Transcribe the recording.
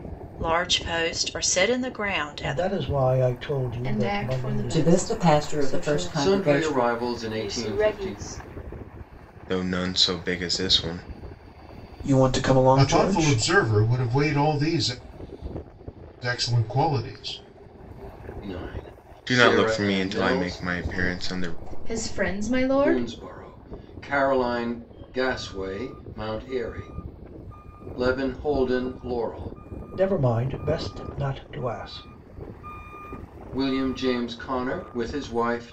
Large posts are set in the ground at that is why I told you that to this the pastor of the first congregation. Sunday arrivals in 1850. No none so big as this one. You want to come along, George? A thoughtful observer would have weighed all these excellent qualities. 9. Do not look for me until I make my appearance on the... His friends, my lord? Greensboro, Caroline Gasway, Mount Airy, Levin Holden Laurel. Never mind, best not to ask. William James Connor with his wife